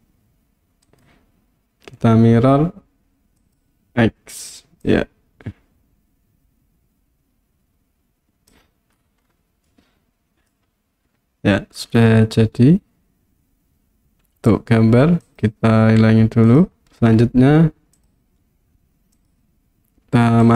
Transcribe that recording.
Kita mirror X ya. Ya, sudah jadi. Untuk gambar kita hilangin dulu. Selanjutnya kita